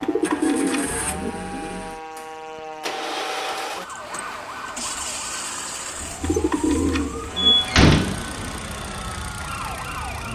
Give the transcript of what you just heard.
(no speech)